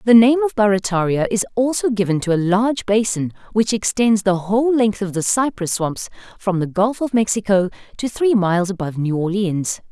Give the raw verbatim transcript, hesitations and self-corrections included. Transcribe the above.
The name of Barataria is also given to a large basin which extends the whole length of the cypress swamps from the Gulf of Mexico to three miles above New Orleans.